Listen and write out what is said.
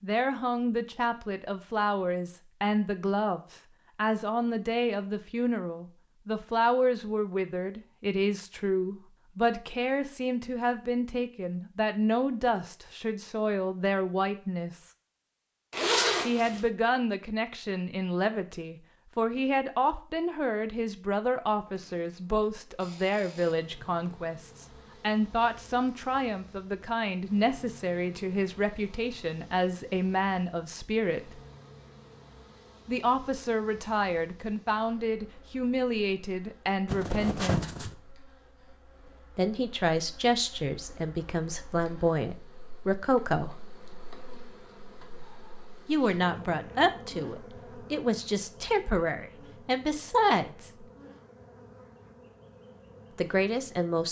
There hung the chaplet of flowers and the gloves, as on the day of the funeral. The flowers were withered, it is true, but care seemed to have been taken that no dust should soil their whiteness. He had begun the connection in levity, for he had often heard his brother officers boast of their village conquests, and thought some triumph of the kind necessary to his reputation as a man of spirit. The officer retired, confounded, humiliated, and repentant. Then he tries gestures and becomes flamboyant. Rococo. You were not brought up to it. It was just temporary. And besides, the greatest and most